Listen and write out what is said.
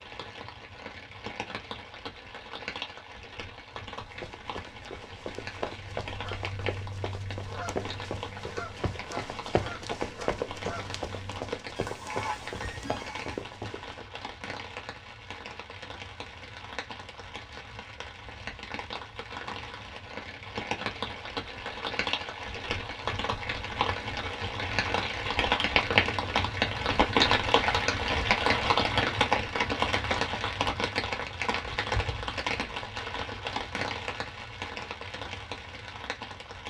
(no speech)